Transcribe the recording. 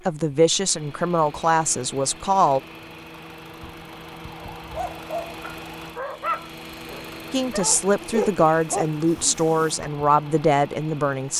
of the vicious and criminal classes was called to slip through the guards and loot stores and rob the dead in the burning